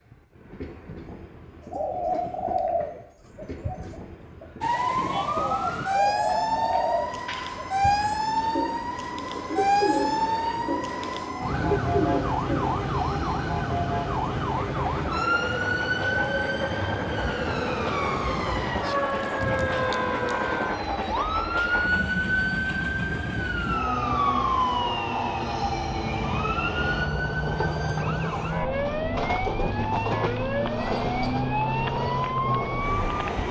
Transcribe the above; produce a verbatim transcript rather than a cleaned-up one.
(no speech)